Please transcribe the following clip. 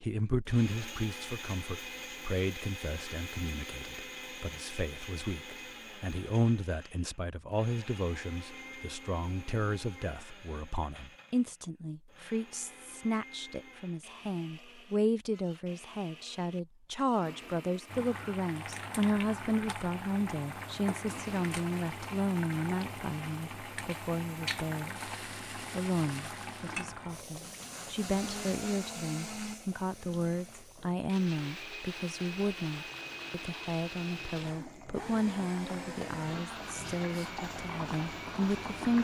He importuned his priests for comfort, prayed, confessed, and communicated, but his faith was weak, and he owned that, in spite of all his devotions, the strong terrors of death were upon him. Instantly, Fritz snatched it from his hand, waved it over his head, shouted, "Charge, brothers, fill up the ranks." When her husband was brought home dead, she insisted on being left alone in the night by him before he was buried, alone with his coffin. She bent her ear to them and caught the words, "I am not, because you would not," with the head on the pillow, put one hand over the eyes that still looked up to heaven, and with the finger